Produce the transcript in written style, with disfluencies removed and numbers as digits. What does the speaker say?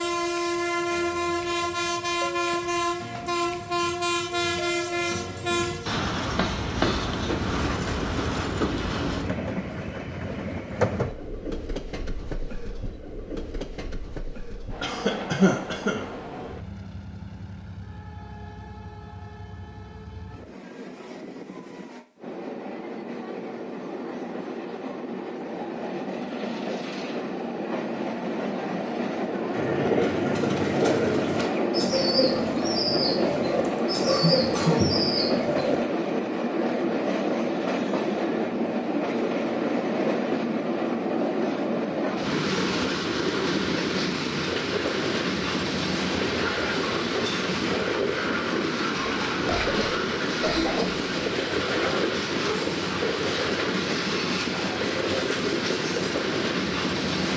(no speech)